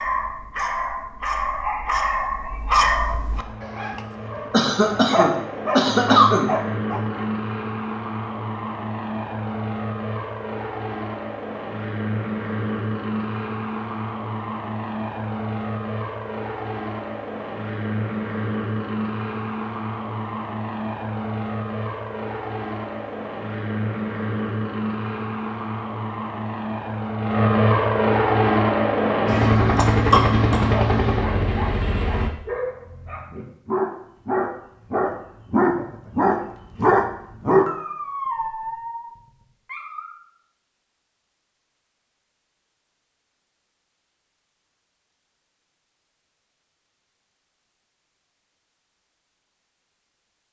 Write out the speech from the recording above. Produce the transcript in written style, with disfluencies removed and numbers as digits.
(no speech)